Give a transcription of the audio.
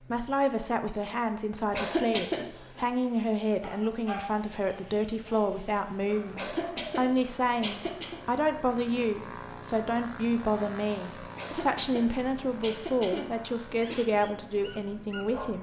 Maslova sat with her hands inside her sleeves, hanging her head and looking in front of her at the dirty floor without moving, only saying, "I don't bother you, so don't you bother me." Such an impenetrable fool that you'll scarcely be able to do anything with him.